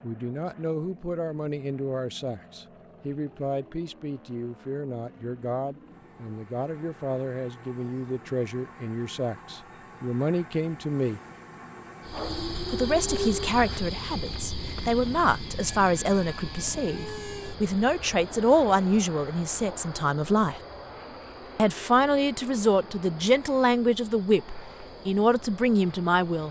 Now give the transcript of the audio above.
We do not know who put our money into our sacks." He replied, "Peace be to you, fear not, your God and the God of your father has given you the treasure in your sacks. Your money came to me." For the rest of his character and habits, they were marked, as far as Eleanor could perceive, with no traits at all unusual in his sex and time of life. I had finally to resort to the gentle language of the whip in order to bring him to my will.